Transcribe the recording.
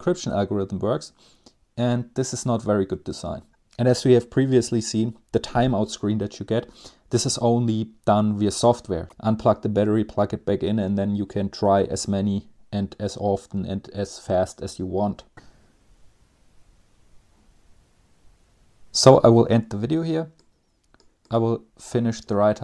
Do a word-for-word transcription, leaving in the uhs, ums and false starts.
encryption algorithm works, and this is not very good design. And as we have previously seen, the timeout screen that you get, this is only done via software. Unplug the battery, plug it back in, and then you can try as many and as often and as fast as you want. So I will end the video here. I will finish the write